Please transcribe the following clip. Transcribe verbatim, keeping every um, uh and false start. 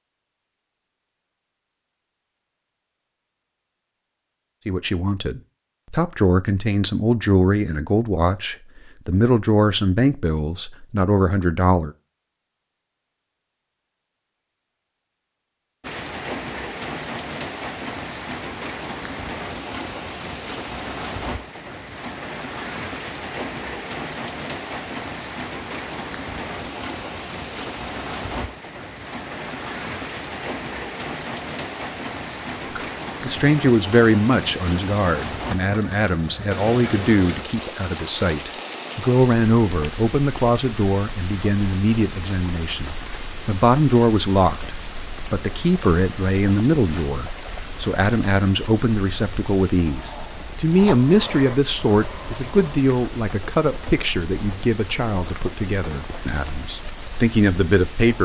See what she wanted. Top drawer contained some old jewelry and a gold watch. The middle drawer some bank bills, not over a hundred dollars. The stranger was very much on his guard, and Adam Adams had all he could do to keep out of his sight. The girl ran over, opened the closet door, and began an immediate examination. The bottom drawer was locked, but the key for it lay in the middle drawer, so Adam Adams opened the receptacle with ease. To me, a mystery of this sort is a good deal like a cut-up picture that you'd give a child to put together, Adams, thinking of the bit of paper